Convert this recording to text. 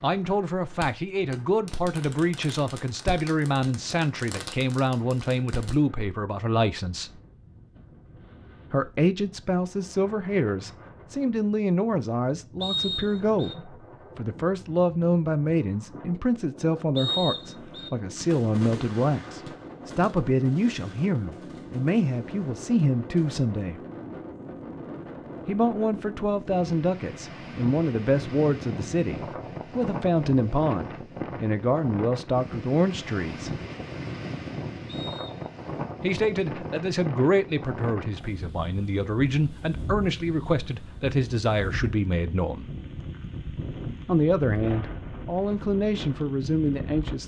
I'm told for a fact he ate a good part of the breeches off a constabulary man in Santry that came round one time with a blue paper about her licence. Her aged spouse's silver hairs seemed in Leonora's eyes locks of pure gold, for the first love known by maidens imprints itself on their hearts like a seal on melted wax. Stop a bit and you shall hear him, and mayhap you will see him too someday. He bought one for 12,000 ducats in one of the best wards of the city, with a fountain and pond, in a garden well stocked with orange trees. He stated that this had greatly perturbed his peace of mind in the other region, and earnestly requested that his desire should be made known. On the other hand, all inclination for resuming the anxious